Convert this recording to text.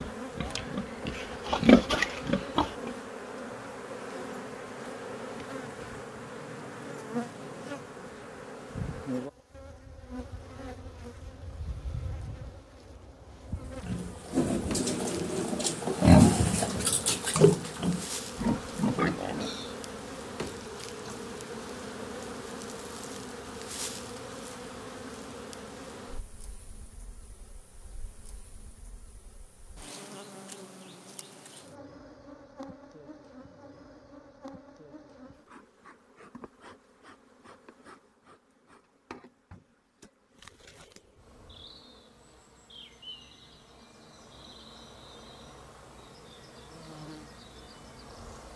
(no speech)